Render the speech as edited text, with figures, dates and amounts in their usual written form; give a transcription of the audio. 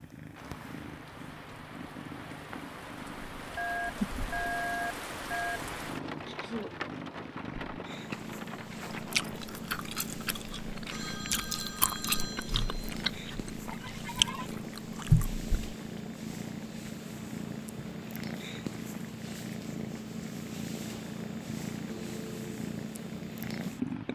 (no speech)